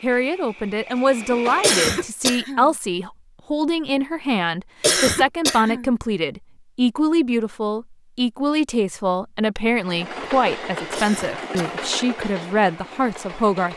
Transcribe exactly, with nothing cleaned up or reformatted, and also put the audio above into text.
Harriet opened it and was delighted to see Elsie holding in her hand the second bonnet completed, equally beautiful, equally tasteful, and apparently quite as expensive. If she could have read the hearts of Hogarth